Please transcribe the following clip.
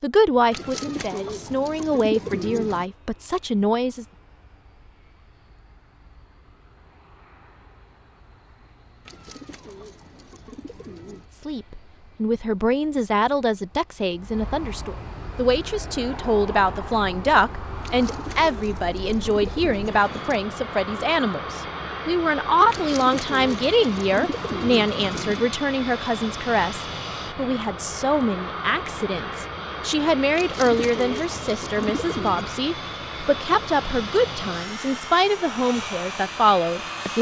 The good wife was in bed, snoring away for dear life, but such a noise as... sleep, and with her brains as addled as a duck's eggs in a thunderstorm. The waitress, too, told about the flying duck, and everybody enjoyed hearing about the pranks of Freddy's animals. "We were an awfully long time getting here," Nan answered, returning her cousin's caress. "But we had so many accidents." She had married earlier than her sister, Mrs. Bobbsey, but kept up her good times in spite of the home cares that followed.